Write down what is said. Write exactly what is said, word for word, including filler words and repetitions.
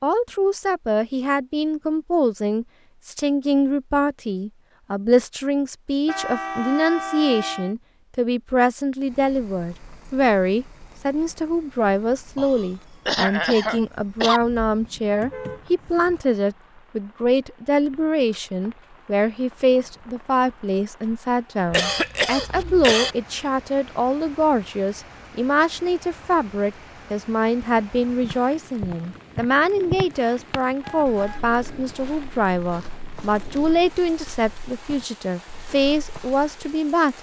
All through supper he had been composing stinging repartee, a blistering speech of denunciation to be presently delivered. "Very," said Mister Hoopdriver slowly, and taking a brown armchair, he planted it with great deliberation where he faced the fireplace and sat down. At a blow it shattered all the gorgeous, imaginative fabric his mind had been rejoicing in. The man in gaiters sprang forward past Mister Hoopdriver, but too late to intercept the fugitive. Face was to be battered.